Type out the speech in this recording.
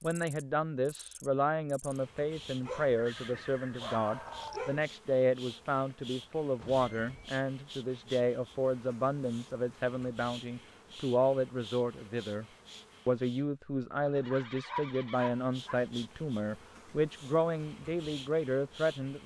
When they had done this, relying upon the faith and prayers of the servant of God, the next day it was found to be full of water, and to this day affords abundance of its heavenly bounty to all that resort thither. Was a youth whose eyelid was disfigured by an unsightly tumor, which, growing daily greater, threatened